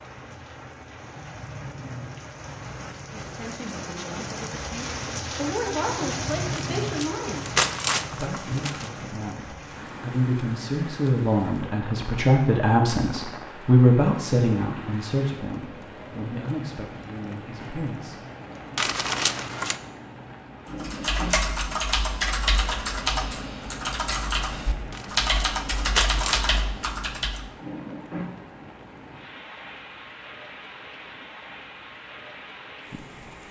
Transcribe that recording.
The Lord of Arc has placed the fish in line. That looks like the one. Having become seriously alarmed at his protracted absence, we were about setting out in search of him when he unexpectedly made his appearance.